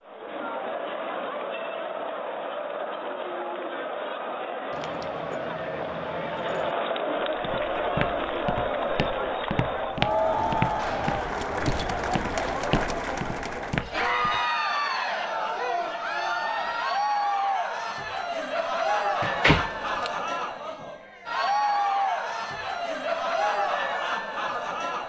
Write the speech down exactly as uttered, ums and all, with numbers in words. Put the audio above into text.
(no speech)